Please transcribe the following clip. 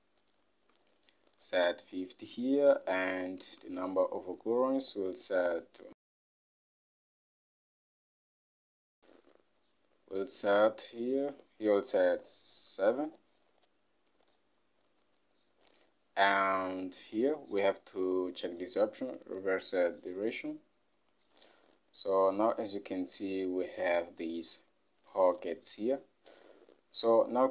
set 50 here, and the number of occurrence will set 7, and here we have to check this option, reverse set duration. So now as you can see we have these pockets here. So now